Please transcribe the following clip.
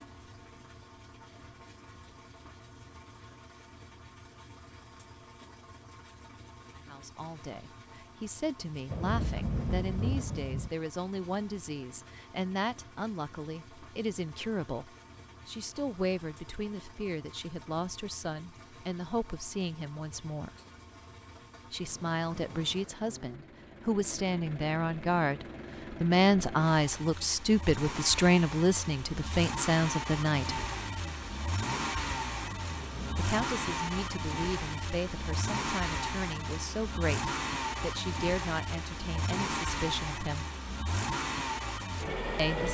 House all day. He said to me, laughing, that in these days there is only one disease, and that, unluckily, it is incurable. She still wavered between the fear that she had lost her son and the hope of seeing him once more. She smiled at Brigitte's husband, who was standing there on guard. The man's eyes looked stupid with the strain of listening to the faint sounds of the night. The Countess's need to believe in the faith of her sometime attorney was so great that she dared not entertain any suspicion of him.